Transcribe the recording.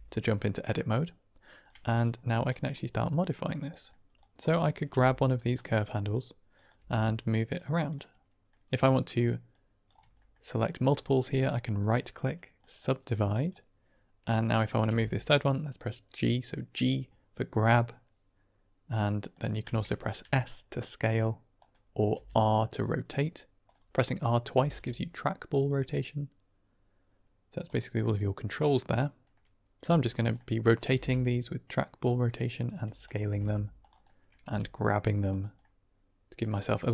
to jump into edit mode. And now I can actually start modifying this. So I could grab one of these curve handles and move it around. If I want to select multiples here, I can right click, subdivide. And now if I want to move this third one, let's press G, so G for grab. And then you can also press S to scale or R to rotate. Pressing R twice gives you trackball rotation. So that's basically all of your controls there. So I'm just going to be rotating these with trackball rotation and scaling them and grabbing them to give myself a